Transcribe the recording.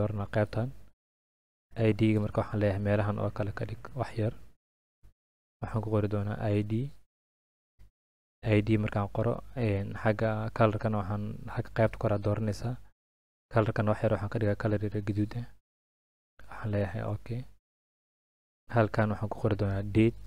doorna qaybtan ID-ga marka waxaan leeyahay meelahan oo kale ka dhig wax yar waxaan ku qori doonaa ID markaan qoro xagga color-kan waxaan xagga qaybta kora dooranaysaa color-kan wax yar waxaan ka dhigaa color yar gaduud ah waxaan leeyahay okay halkan waxaan ku qori doonaa date